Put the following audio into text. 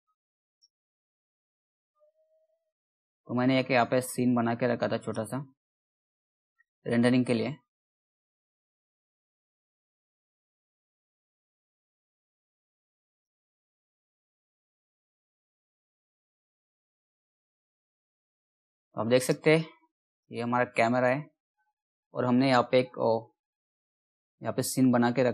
तो मैंने एक यहाँ पे सीन बना के रखा था छोटा सा रेंडरिंग के लिए। आप देख सकते हैं ये हमारा कैमरा है और हमने यहाँ पे एक यहाँ पे सीन बना के रखा